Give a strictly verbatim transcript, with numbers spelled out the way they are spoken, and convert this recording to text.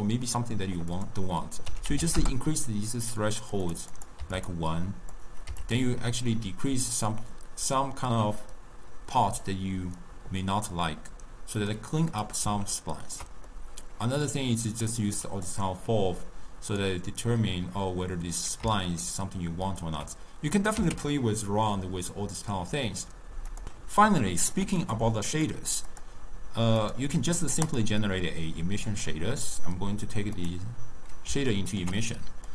or maybe something that you want don't want. So you just increase these thresholds like one, then you actually decrease some some kind of parts that you may not like, so that it clean up some splines. Another thing is to just use the ultrasound fourth so that it determine oh whether this spline is something you want or not. You can definitely play with around with all these kind of things. Finally, speaking about the shaders, uh, you can just simply generate a emission shaders. I'm going to take the shader into emission.